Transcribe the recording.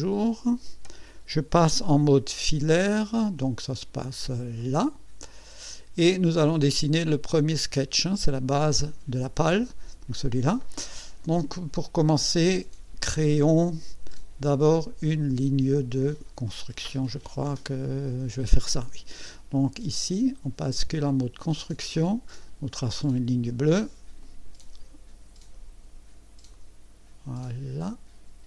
Bonjour, je passe en mode filaire, donc ça se passe là, et nous allons dessiner le premier sketch, c'est la base de la pale, donc celui-là. Donc pour commencer, créons d'abord une ligne de construction, je crois que je vais faire ça, oui. Donc ici, on bascule en mode construction, nous traçons une ligne bleue, voilà.